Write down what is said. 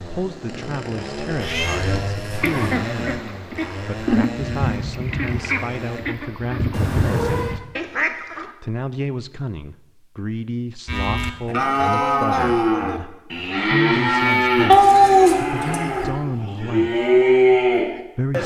holds the traveler's tarot cards in the air, but practiced eyes sometimes spied out orthographical errors in it. Thénardier was cunning, greedy, slothful, and clever. Very